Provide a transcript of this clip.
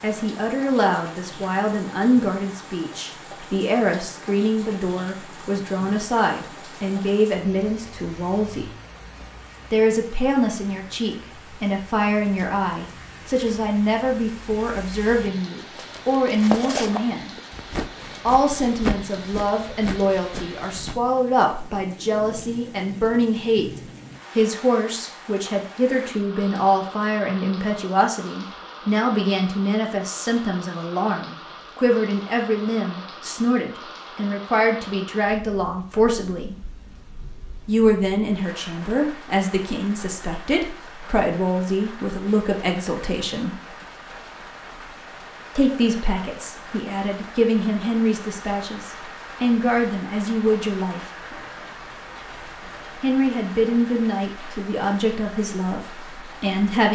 As he uttered aloud this wild and unguarded speech, the arras screening the door was drawn aside and gave admittance to Wolsey. "There is a paleness in your cheek and a fire in your eye, such as I never before observed in you, or in mortal man. All sentiments of love and loyalty are swallowed up by jealousy and burning hate." His horse, which had hitherto been all fire and impetuosity, now began to manifest symptoms of alarm, quivered in every limb, snorted, and required to be dragged along forcibly. "You were then in her chamber, as the king suspected?" cried Wolsey, with a look of exultation. "Take these packets," he added, giving him Henry's dispatches, "and guard them as you would your life." Henry had bidden good night to the object of his love, and having